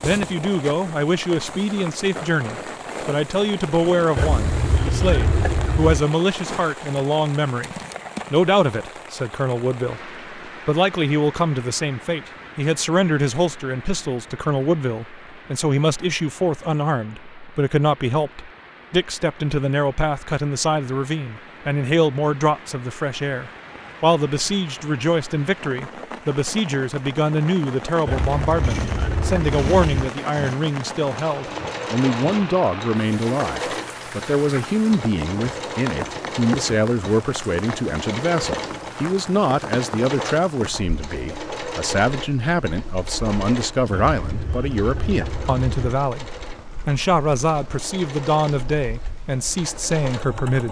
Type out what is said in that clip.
Then if you do go, I wish you a speedy and safe journey, but I tell you to beware of one, the slave, who has a malicious heart and a long memory. No doubt of it, said Colonel Woodville. But likely he will come to the same fate. He had surrendered his holster and pistols to Colonel Woodville, and so he must issue forth unarmed, but it could not be helped. Dick stepped into the narrow path cut in the side of the ravine, and inhaled more draughts of the fresh air. While the besieged rejoiced in victory, the besiegers had begun anew the terrible bombardment, sending a warning that the iron ring still held. Only one dog remained alive, but there was a human being within it whom the sailors were persuading to enter the vessel. He was not, as the other travelers seemed to be, a savage inhabitant of some undiscovered island, but a European. On into the valley, and Shahrazad perceived the dawn of day, and ceased saying her permitted